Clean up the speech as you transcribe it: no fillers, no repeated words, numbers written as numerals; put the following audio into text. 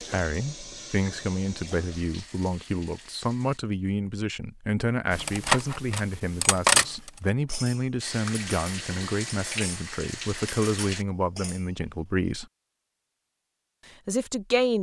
Harry, things coming into better view the longer he looked somewhat of a Union position, and Turner Ashby presently handed him the glasses. Then he plainly discerned the guns and a great mass of infantry, with the colours waving above them in the gentle breeze. As if to gain